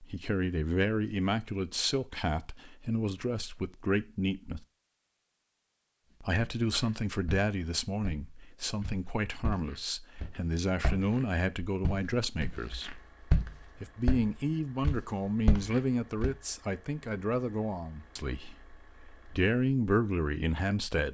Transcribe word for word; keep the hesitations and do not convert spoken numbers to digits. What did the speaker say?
He carried a very immaculate silk hat and was dressed with great neatness. "I have to do something for Daddy this morning, something quite harmless, and this afternoon I have to go to my dressmaker's. If being Eve Bundercombe means living at the Ritz, I think I'd rather go on." Daring burglary in Hampstead.